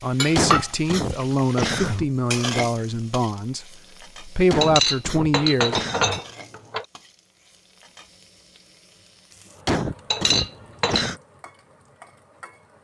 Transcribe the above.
On May 16th, a loan of $50 million in bonds, payable after 20 years,